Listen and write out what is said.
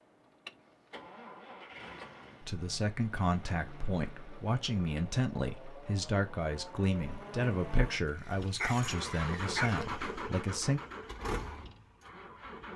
to the second contact point, watching me intently, his dark eyes gleaming. Dead of a picture, I was conscious then of a sound, like a